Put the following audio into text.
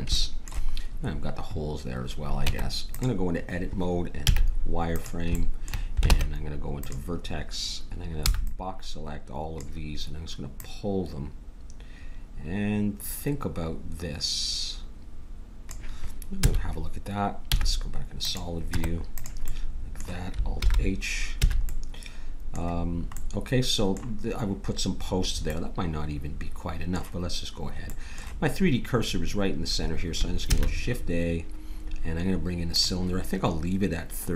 And I've got the holes there as well, I guess. I'm going to go into edit mode and wireframe, and I'm going to go into vertex, and I'm going to box select all of these, and I'm just going to pull them. And think about this. I'm going to have a look at that. Let's go back into solid view, like that, Alt-H. Okay, so I would put some posts there. That might not even be quite enough, but let's just go ahead. My 3D cursor is right in the center here, so I'm just going to go Shift-A, and I'm going to bring in a cylinder. I think I'll leave it at 30.